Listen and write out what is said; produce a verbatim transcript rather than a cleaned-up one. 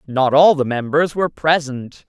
Not all the members were present.